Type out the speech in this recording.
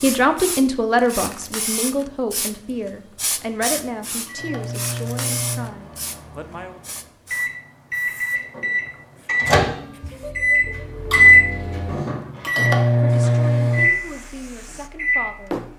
He dropped it into a letterbox with mingled hope and fear, and read it now through tears of joy and pride. Let my old... For destroying him who was being your second father,